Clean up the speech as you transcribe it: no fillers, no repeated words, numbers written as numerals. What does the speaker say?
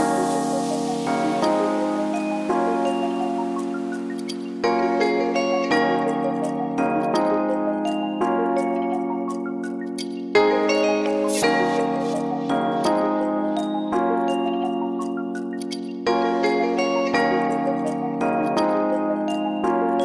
(no speech)